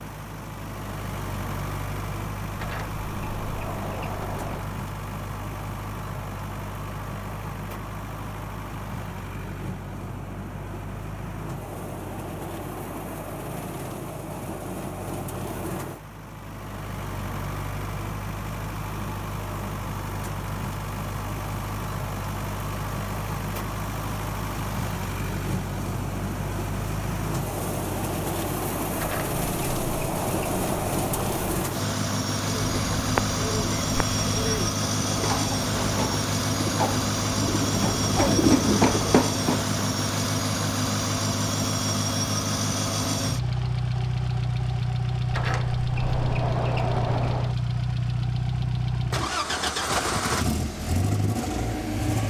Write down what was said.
(no speech)